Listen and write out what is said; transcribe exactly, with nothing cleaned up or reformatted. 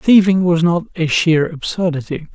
Thieving was not a sheer absurdity.